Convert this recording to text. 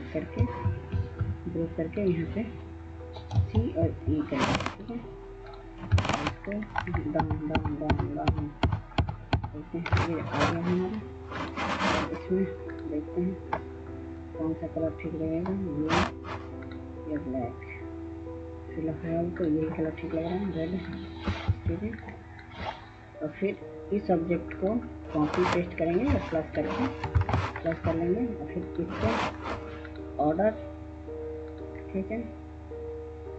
करके ग्रुप करके यहाँ पे सी और ई करेंगे, ठीक है। इसको डाउन डाउन डाउन डाउन देखते हैं, ये आ गया हमारा। इसमें देखते हैं कौन सा कलर ठीक रहेगा, ये या ब्लैक। फिलहाल तो यही कलर ठीक लग रहा है, रेड, ठीक है। और फिर इस ऑब्जेक्ट को कॉपी पेस्ट करेंगे या प्लस करके प्लस कर लेंगे और फिर इसको ऑर्डर, ठीक है,